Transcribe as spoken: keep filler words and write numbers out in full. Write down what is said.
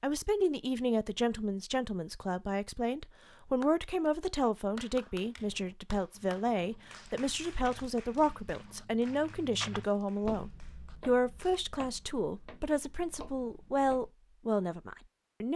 I was spending the evening at the Gentleman's Gentleman's Club, I explained, when word came over the telephone to Digby, Mister de Pelt's valet, that Mister de Pelt was at the Rockerbilts, and in no condition to go home alone. You're a first-class tool, but as a principal, well, well, never mind.